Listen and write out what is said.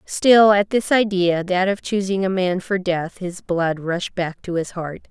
Still, at this idea, that of choosing a man for death, his blood rushed back to his heart.